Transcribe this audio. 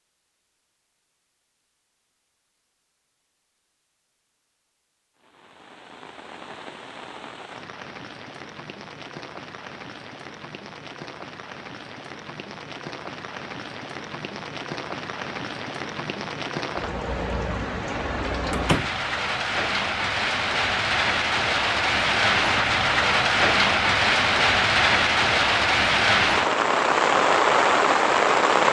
(no speech)